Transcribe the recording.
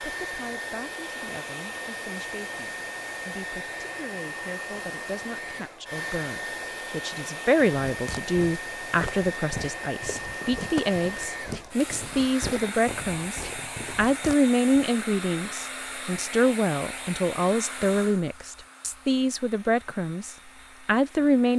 Put the pie back into the oven and finish baking. And be particularly careful that it does not catch or burn, which it is very liable to do after the crust is iced. Beat the eggs, mix these with the breadcrumbs, add the remaining ingredients, and stir well until all is thoroughly mixed. Mix these with the breadcrumbs, add the remaining